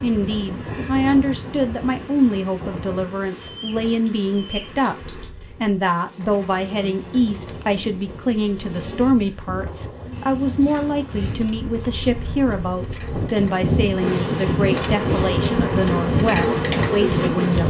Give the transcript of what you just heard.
Indeed, I understood that my only hope of deliverance lay in being picked up, and that, though by heading east I should be clinging to the stormy parts, I was more likely to meet with a ship hereabouts than by sailing into the great desolation of the north west, away to the wind of